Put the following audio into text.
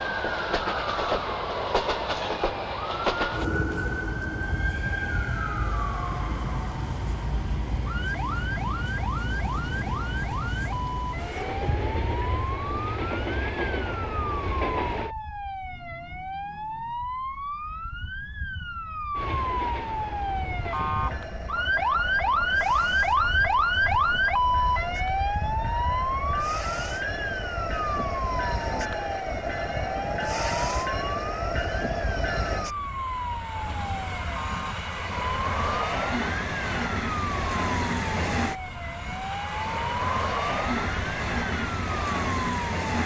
(no speech)